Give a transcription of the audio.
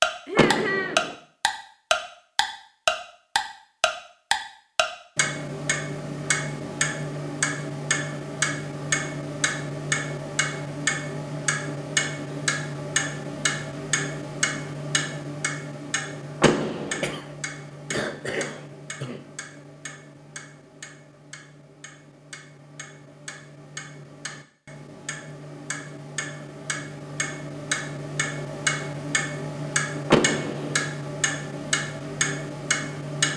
(no speech)